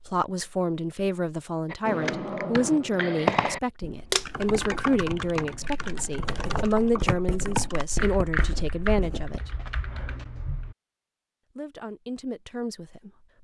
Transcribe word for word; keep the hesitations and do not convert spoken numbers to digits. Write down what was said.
plot was formed in favor of the fallen tyrant, who was in Germany expecting it, and was recruiting during expectancy among the Germans and Swiss in order to take advantage of it. Lived on intimate terms with him,